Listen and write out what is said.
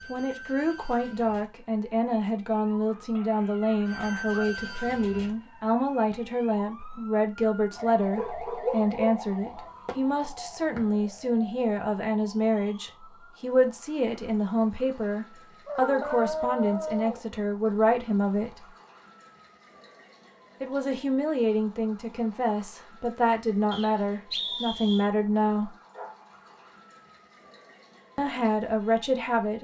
When it grew quite dark, and Anna had gone lilting down the lane on her way to prayer meeting, Alma lighted her lamp, read Gilbert's letter, and answered it. He must certainly soon hear of Anna's marriage. He would see it in the home paper. Other correspondents in Exeter would write him of it. It was a humiliating thing to confess, but that did not matter. Nothing mattered now. Anna had a wretched habit